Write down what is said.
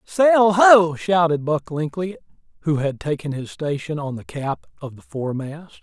"Sail ho!" shouted Buck Linkley, who had taken his station on the cap of the foremast.